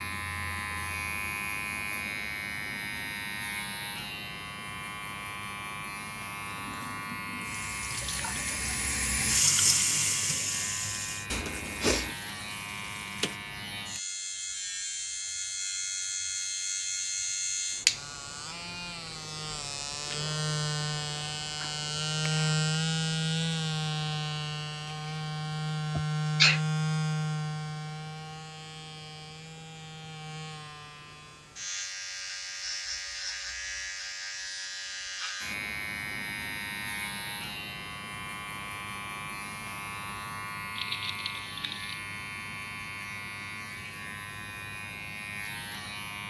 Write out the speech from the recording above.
(no speech)